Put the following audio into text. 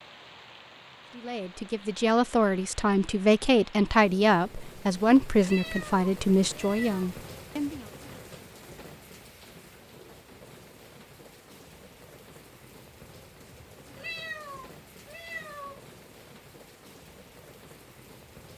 Delayed to give the jail authorities time to vacate and tidy up, as one prisoner confided to Miss Joy Young.